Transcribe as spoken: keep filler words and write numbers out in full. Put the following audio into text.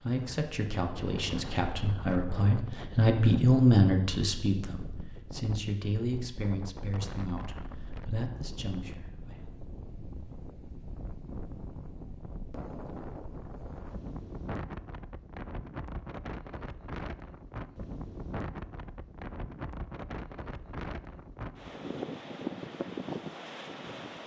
"I accept your calculations, Captain," I replied, "and I'd be ill-mannered to dispute them, since your daily experience bears them out. But at this juncture,